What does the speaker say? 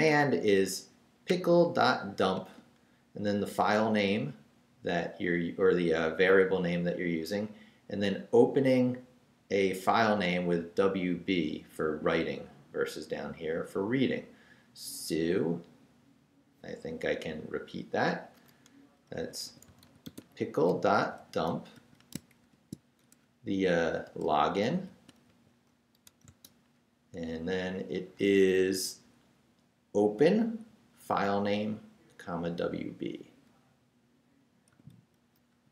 command is pickle.dump, and then the file name that or the variable name that you're using, and then opening a file name with WB for writing versus down here for reading. So I think I can repeat that. That's pickle.dump, the login, and then it is open file name, comma WB.